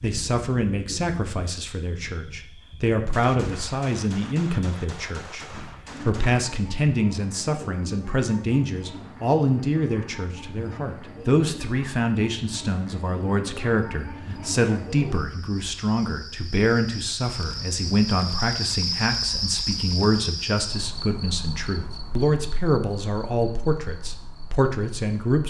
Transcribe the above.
They suffer and make sacrifices for their church. They are proud of the size and the income of their church. Her past contendings and sufferings and present dangers all endear their church to their heart. Those three foundation stones of our Lord's character settled deeper and grew stronger to bear and to suffer as he went on practicing acts and speaking words of justice, goodness, and truth. The Lord's parables are all portraits and groups